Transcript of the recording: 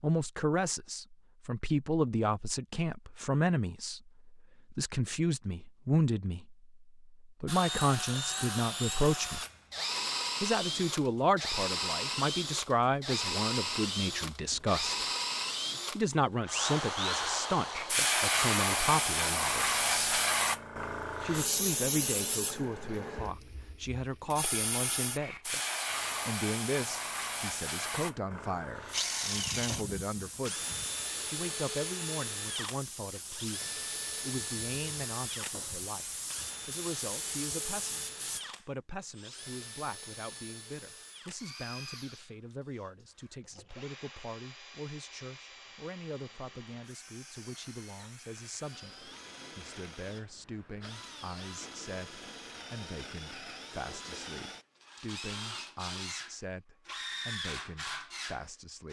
almost caresses, from people of the opposite camp, from enemies. This confused me, wounded me. But my conscience did not reproach me. His attitude to a large part of life might be described as one of good-natured disgust. He does not run sympathy as a stunt, like so many popular novelists. She would sleep every day till 2 or 3 o'clock. She had her coffee and lunch in bed. In doing this, he set his coat on fire, and he trampled it underfoot. She waked up every morning with the one thought of pleasing. It was the aim and object of her life. As a result, he is a pessimist, but a pessimist who is black without being bitter. This is bound to be the fate of every artist who takes his political party, or his church, or any other propagandist group to which he belongs as his subject. He stood there, stooping, eyes set, and vacant, fast asleep. Stooping, eyes set, and vacant, fast asleep.